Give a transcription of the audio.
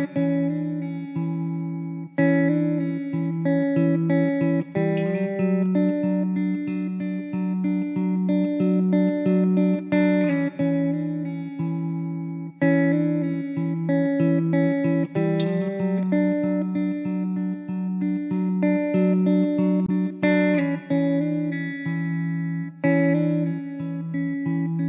(no speech)